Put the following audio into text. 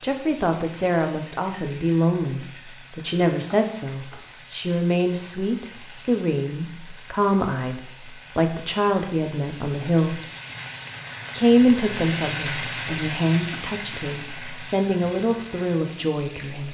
Geoffrey thought that Sarah must often be lonely, but she never said so. She remained sweet, serene, calm-eyed, like the child he had met on the hill. Came and took them from him, and her hands touched his, sending a little thrill of joy through him.